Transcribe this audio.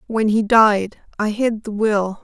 When he died, I hid the will